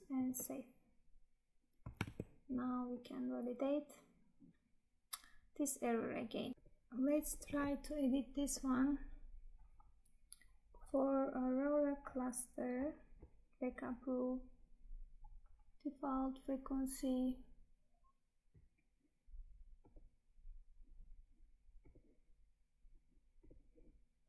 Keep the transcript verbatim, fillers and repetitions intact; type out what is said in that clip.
and save. Now we can validate this error again. Let's try to edit this one. For Aurora cluster, backup rule, default frequency,